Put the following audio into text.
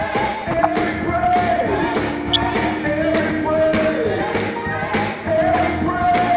(no speech)